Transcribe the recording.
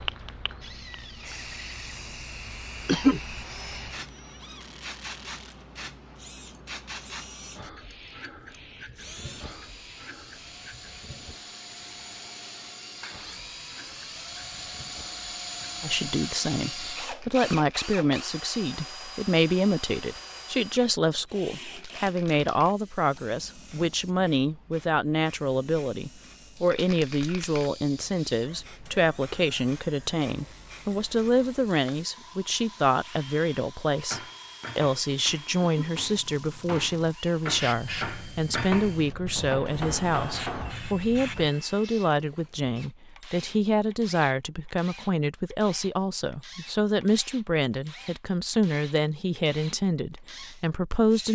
I should do the same, but let my experiment succeed. It may be imitated. She had just left school, having made all the progress which money without natural ability, or any of the usual incentives to application could attain, and was to live at the Rennies, which she thought a very dull place. Elsie should join her sister before she left Derbyshire, and spend a week or so at his house, for he had been so delighted with Jane that he had a desire to become acquainted with Elsie also, so that Mr. Brandon had come sooner than he had intended, and proposed